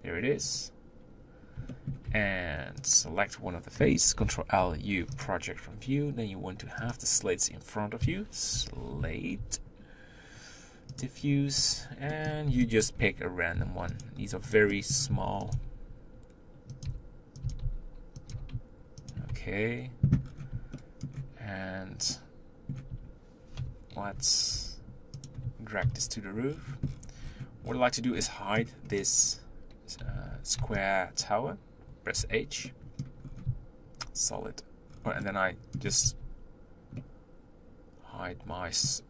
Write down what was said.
There it is. And select one of the face, Ctrl-L-U, project from view. Then you want to have the slates in front of you. Slate, diffuse, and you just pick a random one. These are very small. Okay. And let's drag this to the roof. What I'd like to do is hide this square tower. Press H, solid, and then I just hide my